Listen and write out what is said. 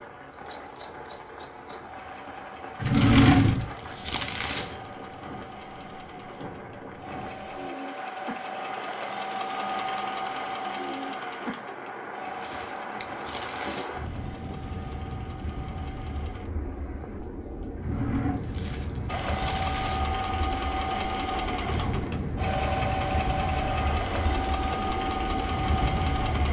(no speech)